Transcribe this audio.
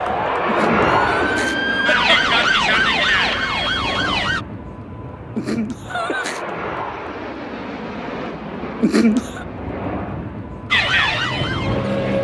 (no speech)